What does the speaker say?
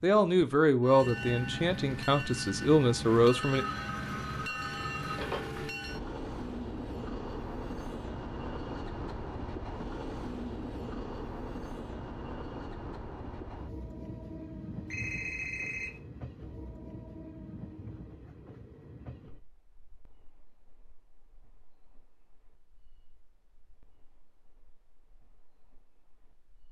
They all knew very well that the enchanting countess's illness arose from an...